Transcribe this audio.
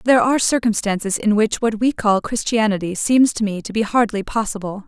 There are circumstances in which what we call Christianity seems to me to be hardly possible.